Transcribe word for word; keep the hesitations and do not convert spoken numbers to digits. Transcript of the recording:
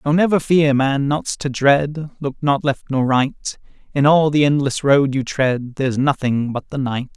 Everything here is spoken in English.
Oh, never fear, man, naught's to dread, look not left nor right, in all the endless road you tread, there's nothing but the night.